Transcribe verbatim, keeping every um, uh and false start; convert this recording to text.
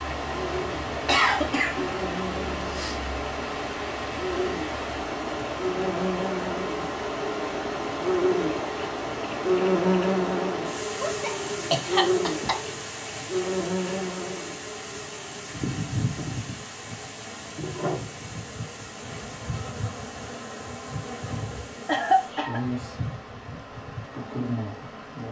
Jeez, pukul mo.